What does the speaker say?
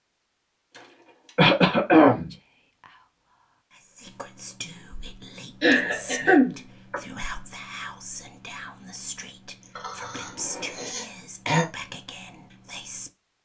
Secret stew, it leaked and slipped throughout the house and down the street for Pip's 2 years and back again. They